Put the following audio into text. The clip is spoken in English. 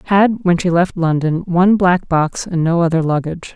had, when she left London, one black box and no other luggage.